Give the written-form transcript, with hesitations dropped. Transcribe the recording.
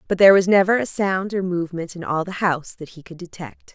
but there was never a sound or movement in all the house that he could detect.